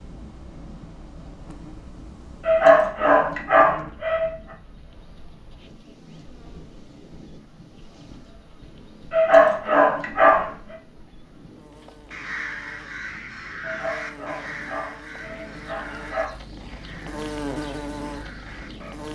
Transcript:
(no speech)